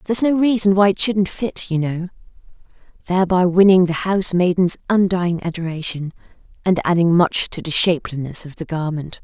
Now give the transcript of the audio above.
There's no reason why it shouldn't fit, you know, thereby winning the house maiden's undying adoration and adding much to the shapeliness of the garment.